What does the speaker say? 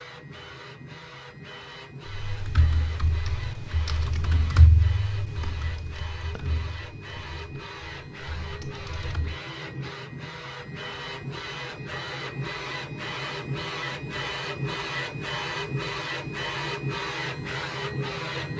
(no speech)